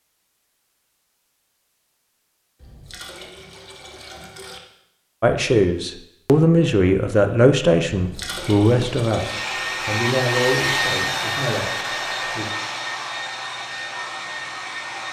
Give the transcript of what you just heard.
White shoes. All the misery of that low station will rest her up, and we now know the state is mellow.